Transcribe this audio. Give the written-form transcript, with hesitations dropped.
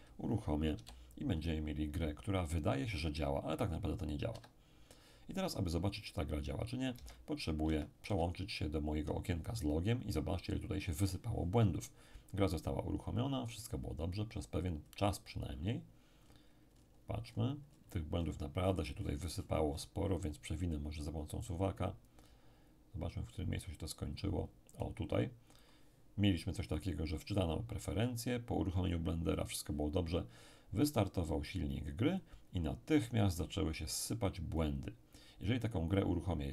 uruchomię i będziemy mieli grę, która wydaje się, że działa, ale tak naprawdę to nie działa. I teraz, aby zobaczyć, czy ta gra działa, czy nie, potrzebuję przełączyć się do mojego okienka z logiem i zobaczcie, ile tutaj się wysypało błędów. Gra została uruchomiona, wszystko było dobrze, przez pewien czas przynajmniej. Patrzmy, tych błędów naprawdę się tutaj wysypało sporo, więc przewinę może za pomocą suwaka. Zobaczmy, w którym miejscu się to skończyło. O, tutaj. Mieliśmy coś takiego, że wczytano preferencje, po uruchomieniu Blendera wszystko było dobrze, wystartował silnik gry i natychmiast zaczęły się sypać błędy. Jeżeli taką grę uruchomię